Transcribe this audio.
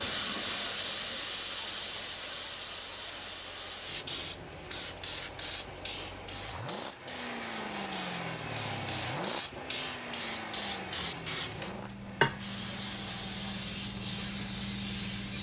(no speech)